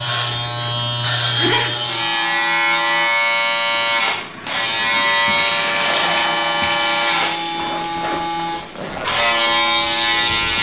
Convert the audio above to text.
(no speech)